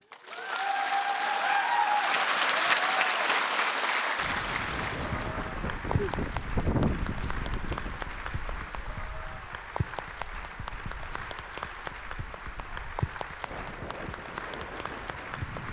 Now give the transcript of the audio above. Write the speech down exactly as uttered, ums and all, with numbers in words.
(no speech)